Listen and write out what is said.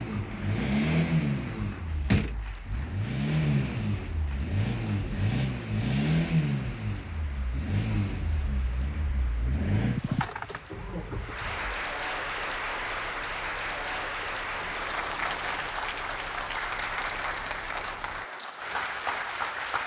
(no speech)